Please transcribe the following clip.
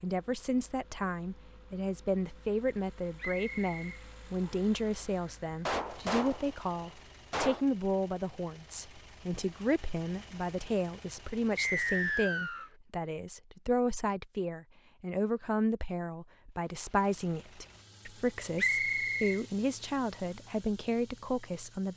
and ever since that time it has been the favorite method of brave men, when danger assails them, to do what they call taking the bull by the horns, and to grip him by the tail is pretty much the same thing, that is, to throw aside fear and overcome the peril by despising it. Phrixus, who in his childhood had been carried to Colchis on the